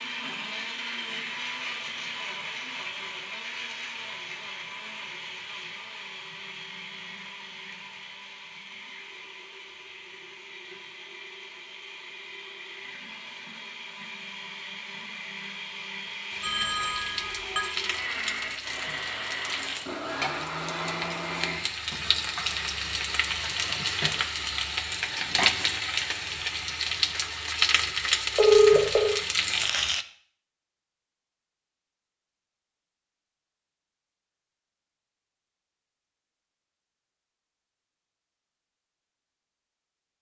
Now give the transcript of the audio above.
(no speech)